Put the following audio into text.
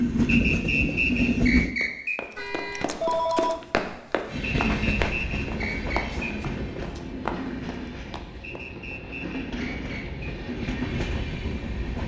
(no speech)